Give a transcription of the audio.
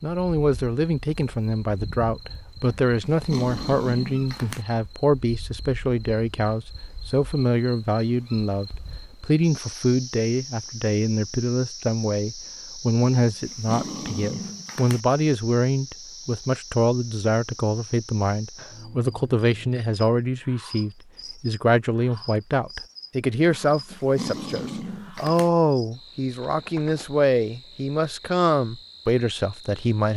Not only was their living taken from them by the drought, but there is nothing more heart-rending than to have poor beasts, especially dairy cows, so familiar, valued, and loved, pleading for food day after day in their pitiless, dumb way, when one has it not to give. When the body is wearied with much toil, the desire to cultivate the mind, or the cultivation it has already received, is gradually wiped out. They could hear South's voice upstairs. "Oh, he's rocking this way. He must come." Weighed herself that he might